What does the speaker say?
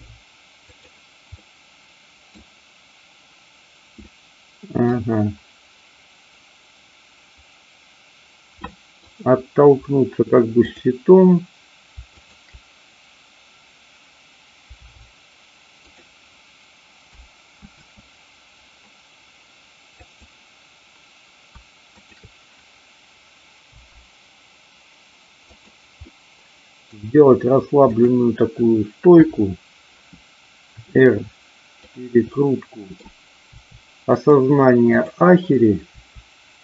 Ага. Оттолкнуться как бы щитом. Сделать расслабленную такую стойку. R. Перекрутку. Осознание ахери.